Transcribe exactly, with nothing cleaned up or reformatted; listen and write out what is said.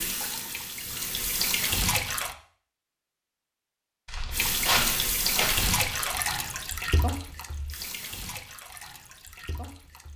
Oh.